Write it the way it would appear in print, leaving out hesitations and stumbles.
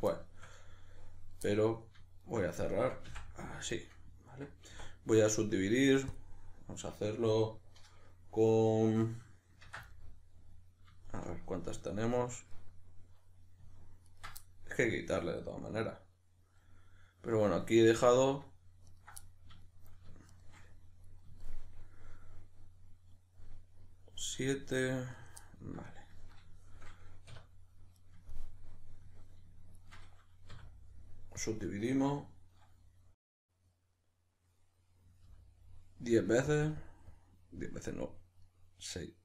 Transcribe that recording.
Bueno, pero voy a cerrar así, ¿vale? Voy a subdividir, vamos a hacerlo con... A ver cuántas tenemos. Es que hay que quitarle de todas maneras. Pero bueno, aquí he dejado... ...7... Vale. Subdividimos 10 veces. 10 veces no. 6.